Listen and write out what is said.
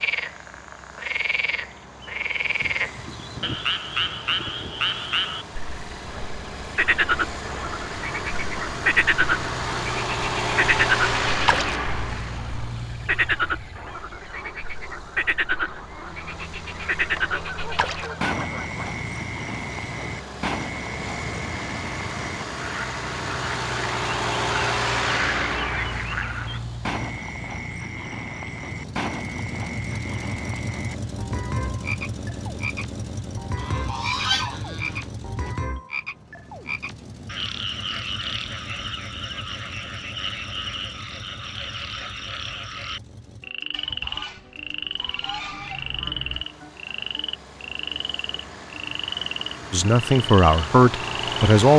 Nothing for our hurt, but has all